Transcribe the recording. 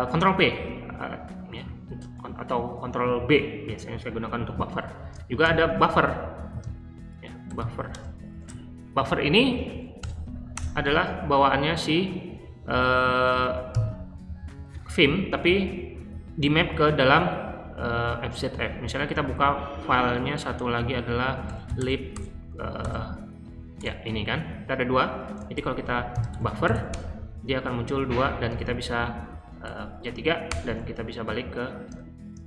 Ctrl P ya, atau Ctrl B biasanya saya gunakan untuk buffer. Juga ada buffer ya, buffer ini adalah bawaannya si Vim, tapi di map ke dalam FZF. Misalnya kita buka filenya, satu lagi adalah lib ya, ini kan kita ada 2. Jadi kalau kita buffer dia akan muncul 2 dan kita bisa pencet 3 dan kita bisa balik ke